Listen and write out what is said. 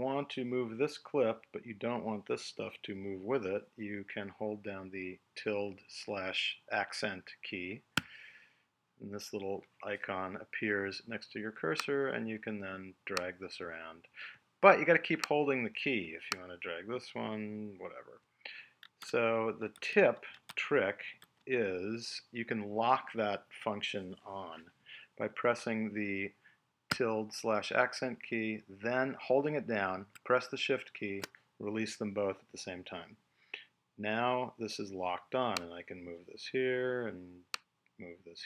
want to move this clip, but you don't want this stuff to move with it, you can hold down the ~accent key. And this little icon appears next to your cursor, and you can then drag this around. But you got to keep holding the key if you want to drag this one, whatever. So the trick is you can lock that function on by pressing the ~accent key, then holding it down, press the Shift key, release them both at the same time. Now this is locked on, and I can move this here and move this